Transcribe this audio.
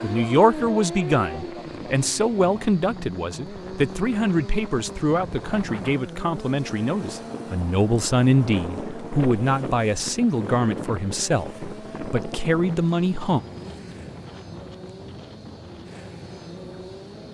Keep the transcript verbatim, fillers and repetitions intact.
The New Yorker was begun, and so well conducted was it that three hundred papers throughout the country gave it complimentary notice. A noble son indeed, who would not buy a single garment for himself, but carried the money home